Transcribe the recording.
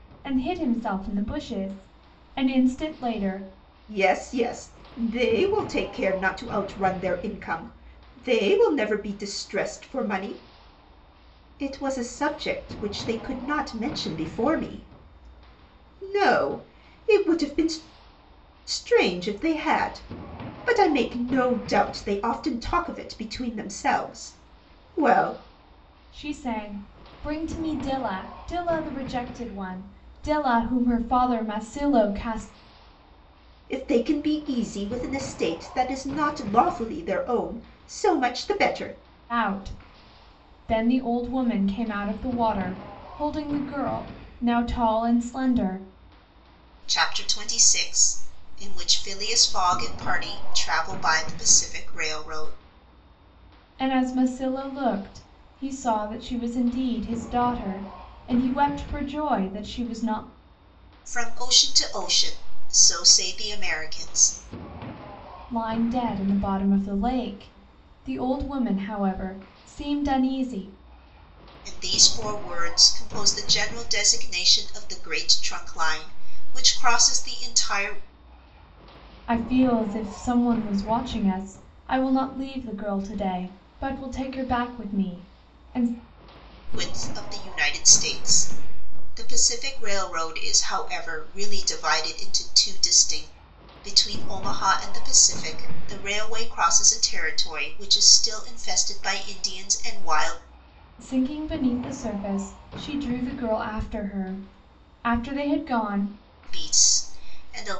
and hid himself in the bushes. An instant later, "Yes, they will take care not to outrun their income. They will never be distressed for money. It was a subject which they could not mention before me. No, it would have been strange if they had, but I make no doubt they often talk of it between themselves. Well," she said, "bring to me Dilla, Dilla the rejected one, Dilla whom her father Masilo cast. If they can be easy with an estate that is not lawfully their own, so much the better." Out. Then the old woman came out of the water, holding the girl, now tall and slender. Chapter 26, in which Phileas Fogg and party travel by the Pacific Railroad. And as Masilo looked, he saw that she was indeed his daughter, and he wept for joy that she was not. From ocean to ocean, so say the Americans. Lying dead in the bottom of the lake. The old woman, however, seemed uneasy. And these 4 words compose the general designation of the great trunk line, which crosses the entire. I feel as if someone was watching us. I will not leave the girl today, but will take her back with me. And width of the United States. The Pacific Railroad is, however, really divided into 2 distinct. Between Omaha and the Pacific, the railway crosses a territory which is still infested by Indians and wild. Sinking beneath the surface, she drew the girl after her. After they had gone, beasts, and a